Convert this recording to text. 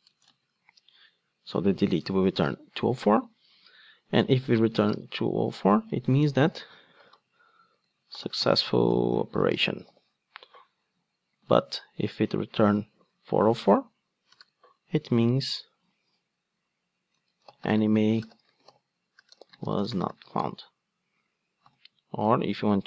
So the delete will return 204. And if we return 204, it means that successful operation. But if it return 404, it means enemy was not found. Or if you want